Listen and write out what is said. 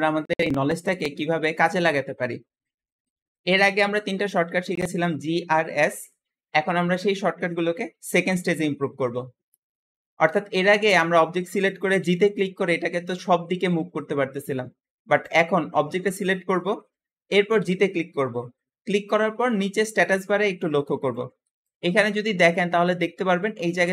আমাদের এই নলেজটাকে কিভাবে কাজে লাগাতে পারি। এর আগে আমরা 3টা শর্টকাট শিখেছিলাম GRS, এখন আমরা সেই শর্টকাটগুলোকে সেকেন্ড স্টেজে ইমপ্রুভ করব। অর্থাৎ এর আগে আমরা অবজেক্ট সিলেক্ট করে জিতে ক্লিক করে এটাকে তো সব দিকে মুভ করতে পারতেছিলাম, বাট এখন অবজেক্টে সিলেক্ট করব, এরপর জিতে ক্লিক করব। ক্লিক করার পর নিচে স্ট্যাটাস বারে একটু লক্ষ্য করব। এখানে যদি দেখেন তাহলে দেখতে পারবেন এই জায়গায়